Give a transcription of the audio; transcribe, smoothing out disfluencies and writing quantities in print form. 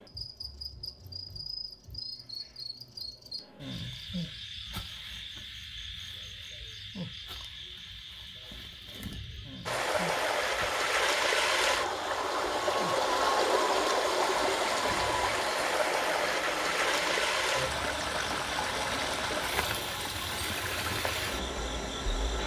(no speech)